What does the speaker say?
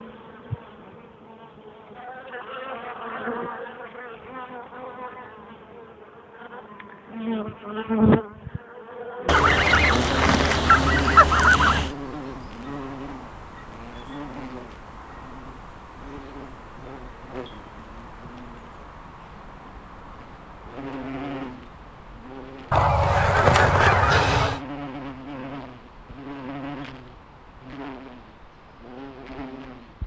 (no speech)